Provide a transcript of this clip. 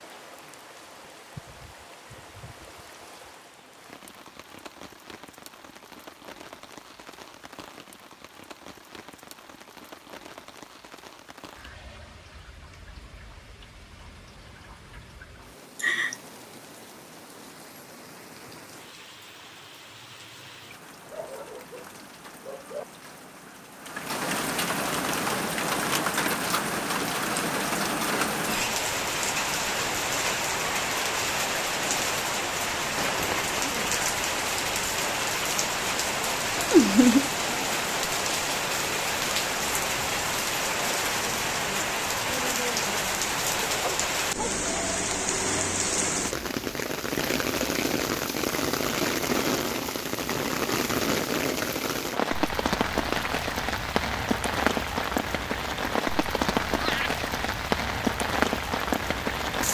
(no speech)